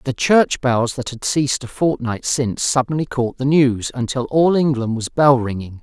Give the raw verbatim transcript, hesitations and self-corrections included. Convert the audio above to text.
The church bells that had ceased a fortnight since suddenly caught the news until all England was bell-ringing.